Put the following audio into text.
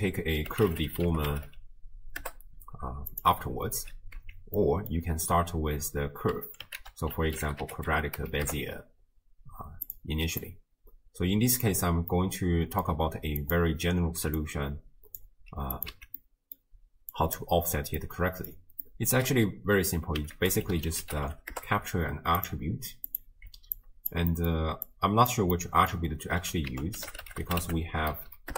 take a curve deformer afterwards, or you can start with the curve. So for example, quadratic Bezier initially. So in this case, I'm going to talk about a very general solution, how to offset it correctly. It's actually very simple. You basically just capture an attribute, and I'm not sure which attribute to actually use because we have